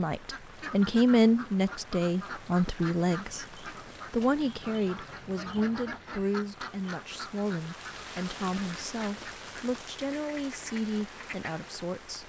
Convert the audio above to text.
night, and came in next day on 3 legs. The one he carried was wounded, bruised, and much swollen, and Tom himself looked generally seedy and out of sorts.